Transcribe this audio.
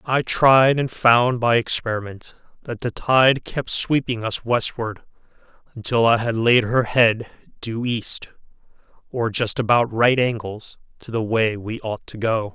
I tried and found by experiment that the tide kept sweeping us westward until I had laid her head due east, or just about right angles to the way we ought to go.